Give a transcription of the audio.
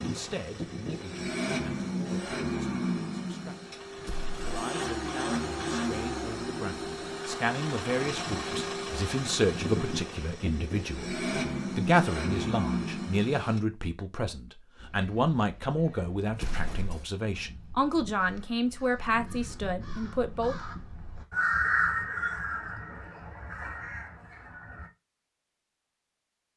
Instead, scanning the various groups as if in search of a particular individual. The gathering is large, nearly 100 people present, and one might come or go without attracting observation. Uncle John came to where Patsy stood and put both...